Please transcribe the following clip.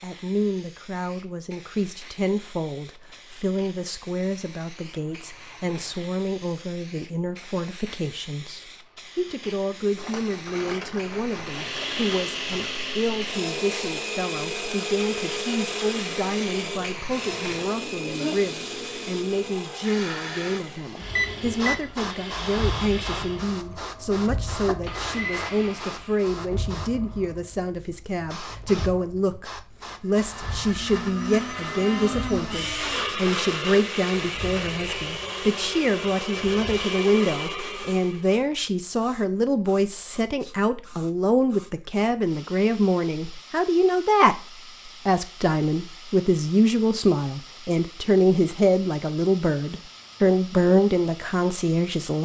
At noon the crowd was increased tenfold, filling the squares about the gates and swarming over the inner fortifications. He took it all good-humoredly until one of them, who was an ill-conditioned fellow, began to tease old Diamond by poking him roughly in the ribs and making general game of him. His mother had got very anxious indeed, so much so that she was almost afraid when she did hear the sound of his cab to go and look, lest she should be yet again disappointed, and should break down before her husband. The cheer brought his mother to the window, and there she saw her little boy setting out alone with the cab in the grey of morning. "How do you know that?" asked Diamond, with his usual smile, and turning his head like a little bird. "Burned in the concierge's